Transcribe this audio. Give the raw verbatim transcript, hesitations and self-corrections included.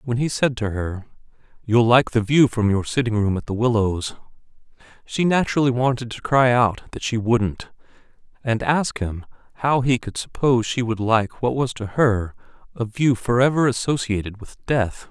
when he said to her, "You'll like the view from your sitting room at the Willows," she naturally wanted to cry out that she wouldn't, and ask him how he could suppose she would like what was to her a view forever associated with death.